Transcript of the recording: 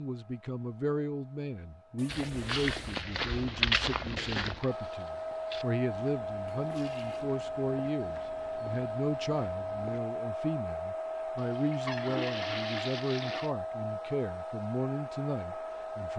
was become a very old man, weakened and wasted with age and sickness and decrepitude, for he had lived 180 years, and had no child, male or female, by reason whereof he was ever in cark and care from morning to night, and